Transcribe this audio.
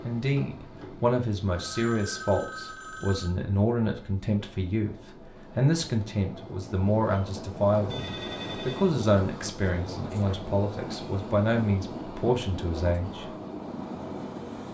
Indeed, one of his most serious faults was an inordinate contempt for youth, and this contempt was the more unjustifiable because his own experience in English politics was by no means proportioned to his age.